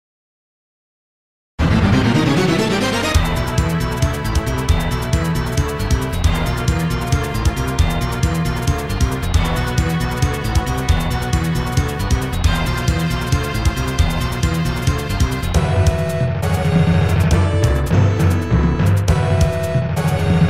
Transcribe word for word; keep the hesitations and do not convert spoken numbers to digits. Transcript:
(no speech)